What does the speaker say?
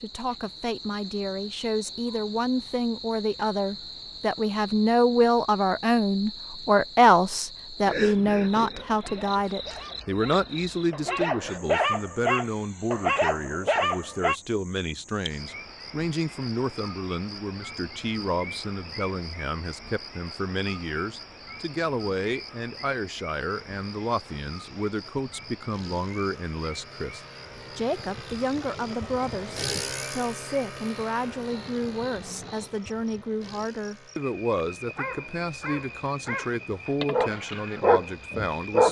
To talk of fate, my dearie, shows either one thing or the other, that we have no will of our own, or else that we know not how to guide it. They were not easily distinguishable from the better-known border terriers, of which there are still many strains, ranging from Northumberland, where Mr. T. Robson of Bellingham has kept them for many years, to Galloway and Ayrshire and the Lothians, where their coats become longer and less crisp. Jacob, the younger of the brothers, fell sick and gradually grew worse as the journey grew harder. It was that the capacity to concentrate the whole attention on the object found was